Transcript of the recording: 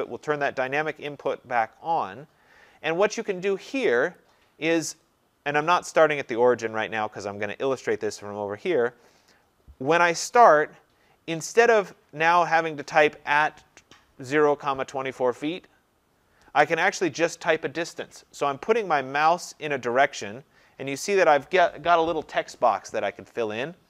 We'll turn that dynamic input back on. And what you can do here is, and I'm not starting at the origin right now because I'm going to illustrate this from over here. When I start, instead of now having to type at 0,24 feet, I can actually just type a distance. So I'm putting my mouse in a direction, and you see that I've got a little text box that I can fill in.